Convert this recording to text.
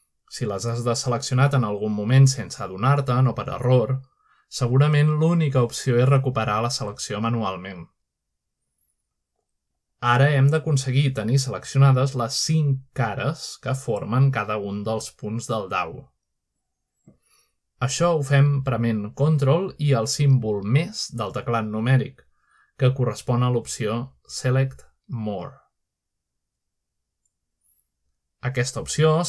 Si les has deseleccionat en algun moment sense adonar-te'n o per error, segurament l'única opció és recuperar la selecció manualment. Ara hem d'aconseguir tenir seleccionades les 5 cares que formen cada un dels punts del dau. Això ho fem prement Ctrl i el símbol més del teclat numèric, que correspon a l'opció Select More. Aquesta opció